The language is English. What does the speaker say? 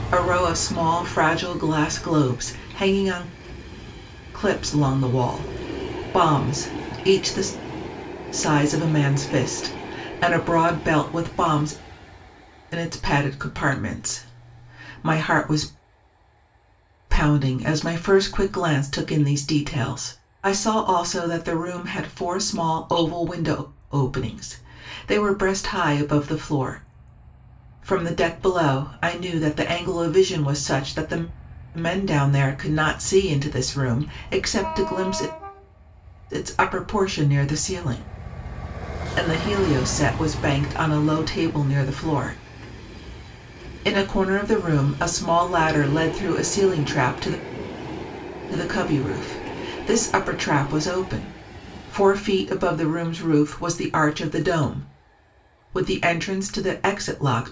A row of small, fragile glass globes hanging on clips along the wall. Bombs, each the size of a man's fist, and a broad belt with bombs in its padded compartments. My heart was pounding as my first quick glance took in these details. I saw also that the room had 4 small oval window openings. They were breast high above the floor. From the deck below, I knew that the angle of vision was such that the men down there could not see into this room except to glimpse its upper portion near the ceiling. And the helio set was banked on a low table near the floor. In a corner of the room, a small ladder led through a ceiling trap to the cubby roof. This upper trap was open. 4 feet above the room's roof was the arch of the dome, with the entrance to the exit lock